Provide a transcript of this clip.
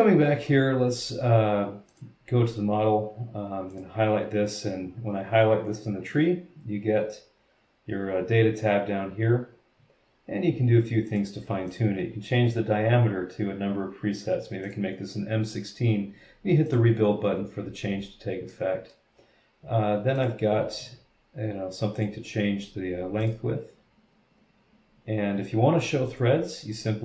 Coming back here, let's go to the model. I'm going to highlight this, and when I highlight this in the tree, you get your data tab down here, and you can do a few things to fine-tune it. You can change the diameter to a number of presets. Maybe I can make this an M16. You hit the rebuild button for the change to take effect. Then I've got something to change the length with. And if you want to show threads, you simply